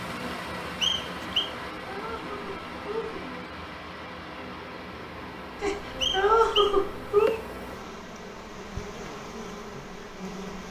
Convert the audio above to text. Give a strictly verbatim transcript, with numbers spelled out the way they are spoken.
(no speech)